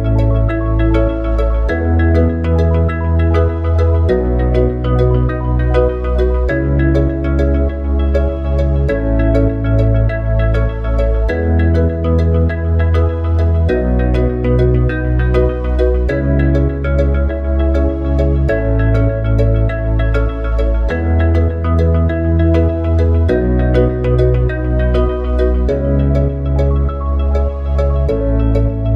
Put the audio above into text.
(no speech)